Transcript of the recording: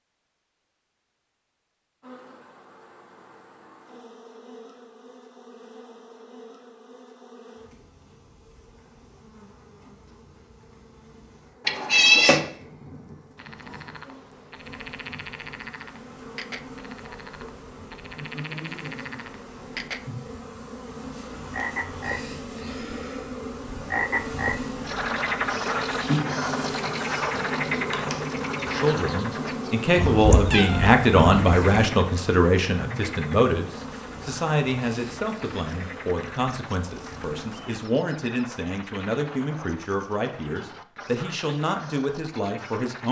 Children, incapable of being acted on by rational consideration of distant motives, society has itself to blame for the consequences. Persons is warranted in saying to another human creature of ripe years that he shall not do with his life for his